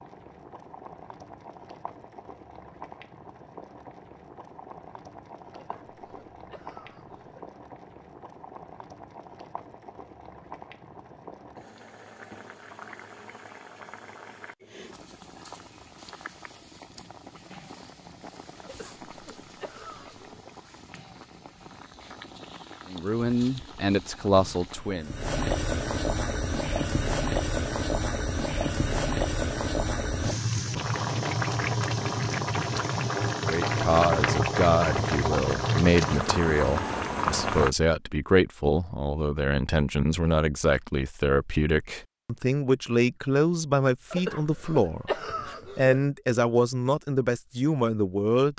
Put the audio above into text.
Ruin and its colossal twin. Great cause of God, if you will, made material. I suppose they ought to be grateful, although their intentions were not exactly therapeutic. Something which lay close by my feet on the floor. And as I was not in the best humor in the world,